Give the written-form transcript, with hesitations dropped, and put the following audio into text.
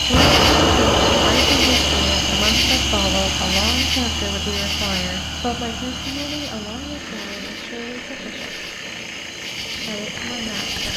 I think follow a long chapter would be required, but my testimony along with mine is surely sufficient. Credit to my master.